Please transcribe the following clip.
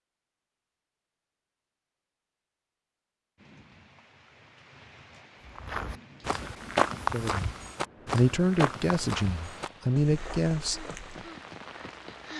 And he turned a gasogen. I mean a gas.